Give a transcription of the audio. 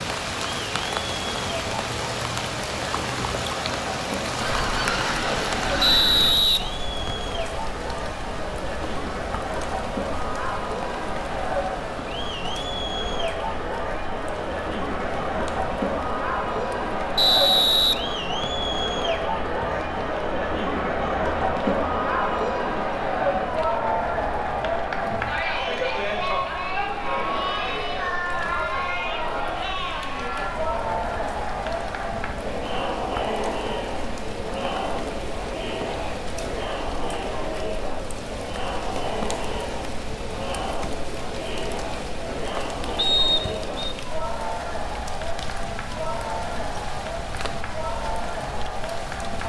(no speech)